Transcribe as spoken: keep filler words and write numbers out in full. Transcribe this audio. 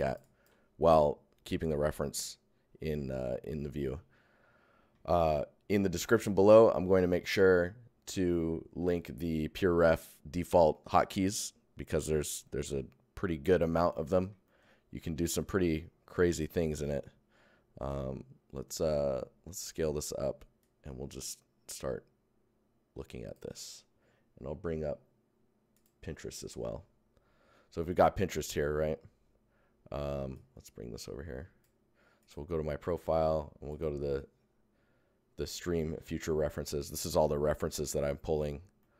at while keeping the reference in uh, in the view. Uh, in the description below, I'm going to make sure to link the PureRef default hotkeys because there's there's a pretty good amount of them. You can do some pretty crazy things in it. Um, let's uh, let's scale this up, and we'll just start looking at this. And I'll bring up Pinterest as well. So if we've got Pinterest here, right? Um, let's bring this over here. So we'll go to my profile, and we'll go to the the stream future references. This is all the references that I'm pulling